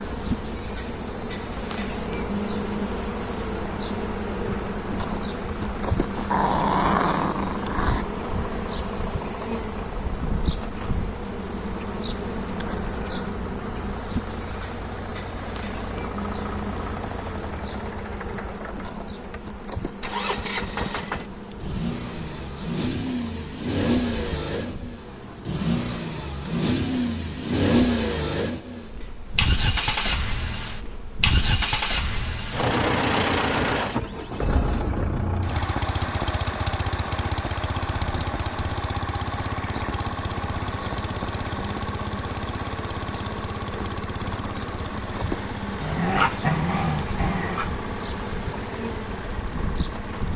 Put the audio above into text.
(no speech)